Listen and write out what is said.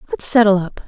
Let's settle up.